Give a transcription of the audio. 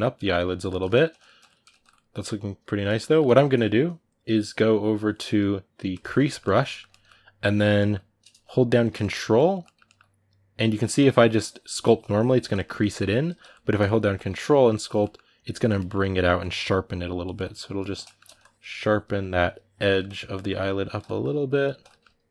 up the eyelids a little bit. That's looking pretty nice though. What I'm going to do is go over to the crease brush and then hold down Control. And you can see if I just sculpt normally, it's going to crease it in. But if I hold down Control and sculpt, it's going to bring it out and sharpen it a little bit. So it'll just sharpen that edge of the eyelid up a little bit.